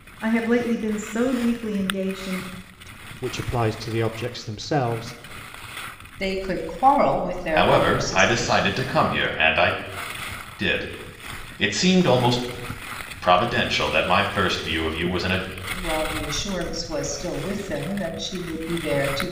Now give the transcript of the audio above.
I have lately been so deeply engaged in... Which applies to the objects themselves. They could quarrel with their... However, I decided to come here, and I did. It seemed almost providential that my first view of you was in a... Well, the assurance was still with them that she would be there to